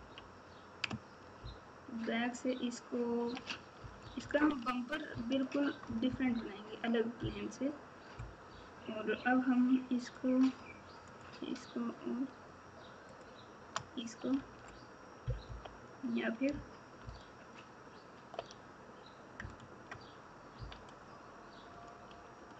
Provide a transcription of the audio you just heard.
Black से इसका हम बम्पर बिल्कुल डिफरेंट बनाएंगे, अलग प्लेन से। और अब हम इसको या फिर